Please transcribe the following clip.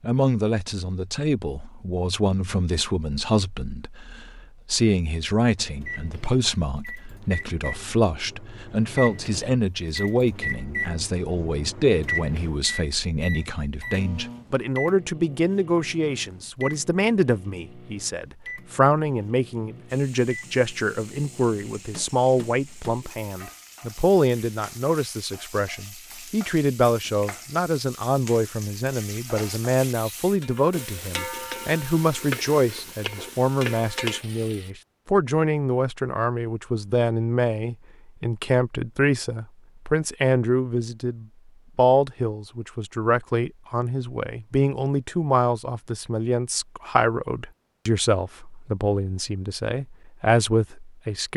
Among the letters on the table was one from this woman's husband. Seeing his writing and the postmark, Nekhludoff flushed and felt his energies awakening, as they always did when he was facing any kind of danger. "But in order to begin negotiations, what is demanded of me?" he said, frowning and making an energetic gesture of inquiry with his small, white, plump hand. Napoleon did not notice this expression. He treated Balashov not as an envoy from his enemy, but as a man now fully devoted to him, and who must rejoice at his former master's humiliation. Before joining the Western Army, which was then, in May, encamped at Drissa, Prince Andrew visited Bald Hills, which was directly on his way, being only 2 miles off the Smolensk high road. "Yourself," Napoleon seemed to say, as with a